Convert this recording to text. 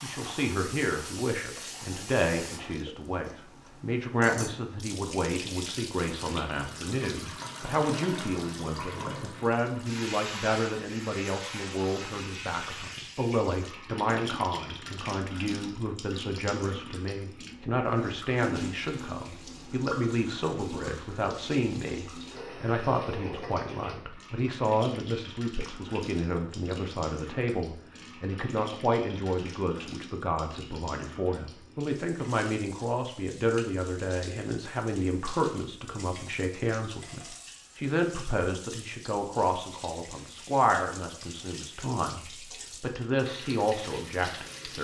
You shall see her here if you wish it, and today she is to wait. Major Grantly said that he would wait and would see Grace on that afternoon. But how would you feel, he wondered, if a friend whom you liked better than anybody else in the world turned his back on you? Oh, Lily, am I unkind to you who have been so generous to me? I cannot understand that he should come. He let me leave Silverbridge without seeing me, and I thought that he was quite right. But he saw that Mrs. Lupex was looking at him from the other side of the table, and he could not quite enjoy the goods which the gods had provided for him. Only think of my meeting Crosby at dinner the other day, and his having the impertinence to come up and shake hands with me. She then proposed that he should go across and call upon the squire, and thus consume his time. But to this he also objected.